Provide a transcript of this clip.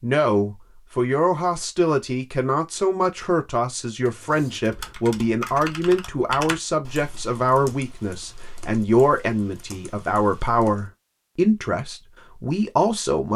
No, for your hostility cannot so much hurt us as your friendship will be an argument to our subjects of our weakness, and your enmity of our power. Interest we also